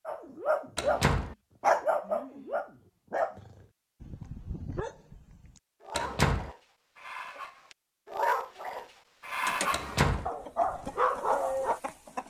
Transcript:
(no speech)